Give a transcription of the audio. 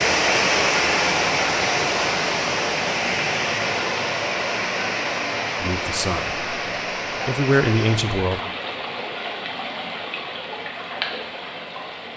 Beneath the sun, everywhere in the ancient world,